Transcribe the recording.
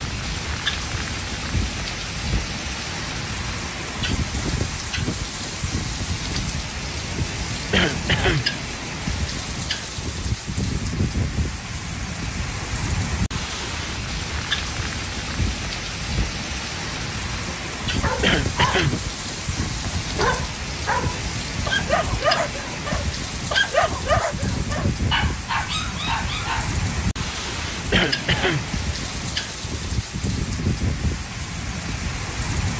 (no speech)